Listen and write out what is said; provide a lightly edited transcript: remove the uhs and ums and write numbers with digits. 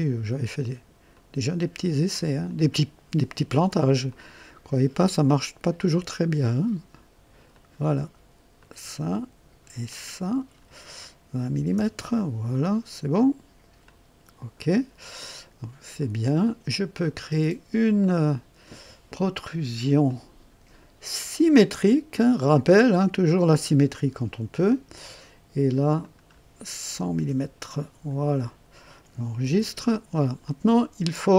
J'avais fait déjà des petits essais, hein, des petits plantages. Croyez pas, ça marche pas toujours très bien. Hein. Voilà, ça et ça, 20 mm, voilà, c'est bon. Ok, c'est bien. Je peux créer une protrusion symétrique, hein, rappel, hein, toujours la symétrie quand on peut. Et là, 100 mm, voilà. On enregistre, voilà. Maintenant, il faut